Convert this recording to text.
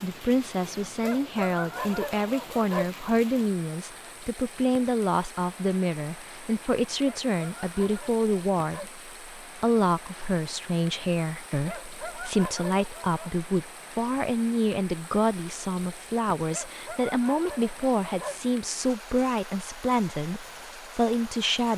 The princess was sending heralds into every corner of her dominions to proclaim the loss of the mirror, and for its return a beautiful reward. A lock of her strange hair seemed to light up the wood far and near, and the gaudy summer flowers that a moment before had seemed so bright and splendid fell into shadow